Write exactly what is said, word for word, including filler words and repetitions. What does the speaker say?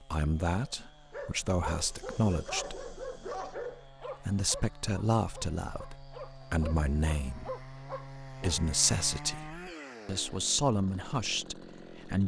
I am that which thou hast acknowledged. And the spectre laughed aloud, and my name is Necessity. This was solemn and hushed, and